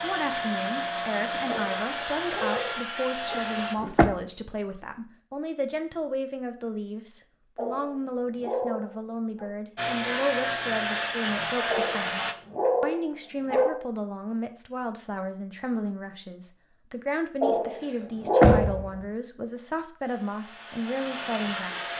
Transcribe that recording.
One afternoon, Eric and Iva started out for the forest children of Moss Village to play with them. Only the gentle waving of the leaves, the long melodious note of a lonely bird, and the low whisper of the streamlet broke the silence. The winding streamlet rippled along amidst wildflowers and trembling rushes. The ground beneath the feet of these two idle wanderers was a soft bed of moss and rarely falling grass.